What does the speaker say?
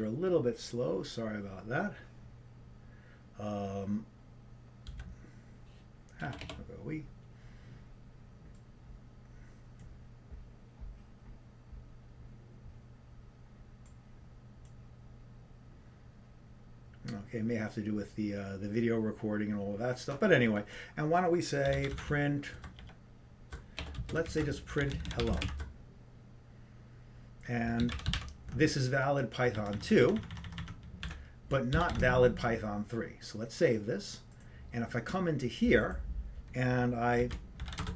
a little bit slow, sorry about that. Okay, it may have to do with the video recording and all of that stuff, but anyway. And why don't we say print, let's say just print hello. And this is valid Python 2, but not valid Python 3. So let's save this. And if I come into here and I